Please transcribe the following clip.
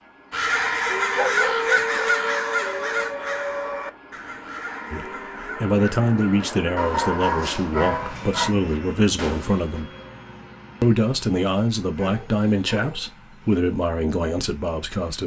And by the time they reached the Narrows, the lovers, who walked but slowly, were visible in front of them. No dust in the eyes of the Black Diamond chaps, with their admiring glance at Bob's costume.